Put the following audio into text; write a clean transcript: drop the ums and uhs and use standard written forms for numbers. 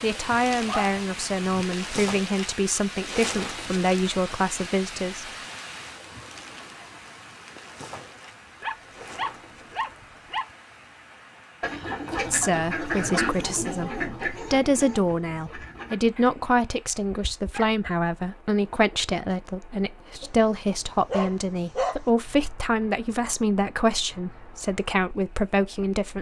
the attire and bearing of Sir Norman proving him to be something different from their usual class of visitors. "Sir," was his criticism, "dead as a doornail." It did not quite extinguish the flame, however, only quenched it a little, and it still hissed hotly underneath. "The 5th time that you've asked me that question," said the Count with provoking indifference.